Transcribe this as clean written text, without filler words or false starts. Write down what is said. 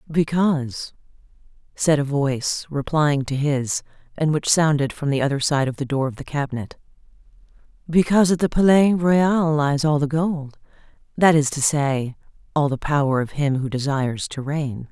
"Because," said a voice, replying to his, and which sounded from the other side of the door of the cabinet. "Because at the Palais Royal lies all the gold, that is to say, all the power of him who desires to reign."